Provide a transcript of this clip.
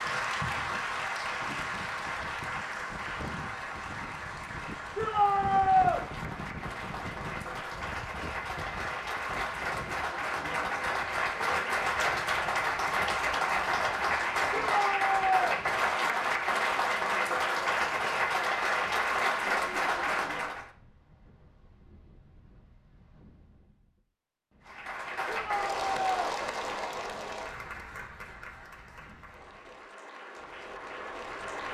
(no speech)